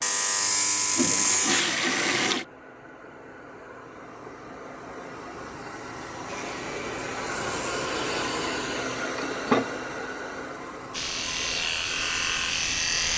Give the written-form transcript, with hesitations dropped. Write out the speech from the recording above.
(no speech)